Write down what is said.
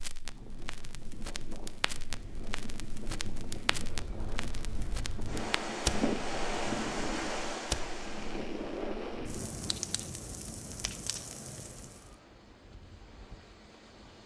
(no speech)